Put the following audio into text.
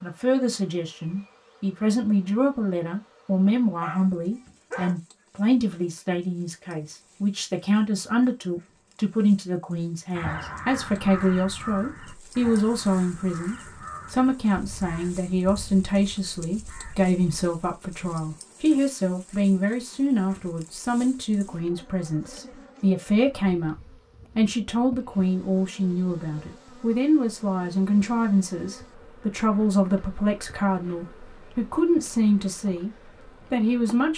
On a further suggestion, he presently drew up a letter or memoir humbly and plaintively stating his case, which the Countess undertook to put into the Queen's hands. As for Cagliostro, he was also in prison, some accounts saying that he ostentatiously gave himself up for trial. She herself being very soon afterwards summoned to the Queen's presence. The affair came up, and she told the Queen all she knew about it. With endless lies and contrivances, the troubles of the perplexed Cardinal, who couldn't seem to see that he was much